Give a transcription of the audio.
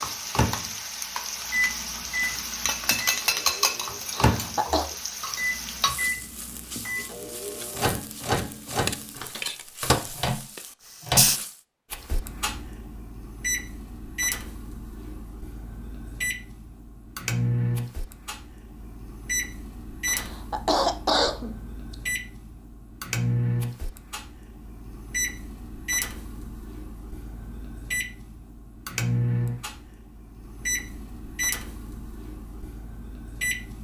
(no speech)